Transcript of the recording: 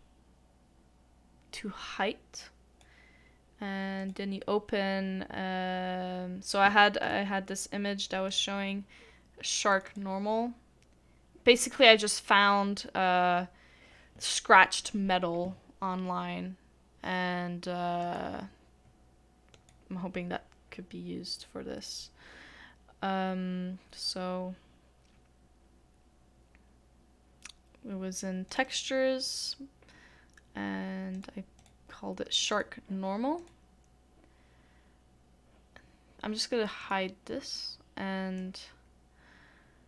to height, and then you open. So I had this image that was showing shark normal. Basically, I just found scratched metal online, and I'm hoping that could be used for this. So it was in textures, and I called it shark normal. I'm just gonna hide this, and